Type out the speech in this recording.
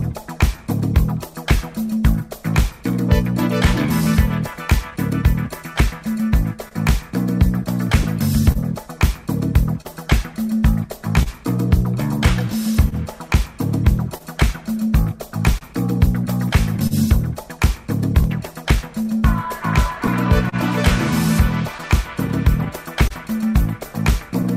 (no speech)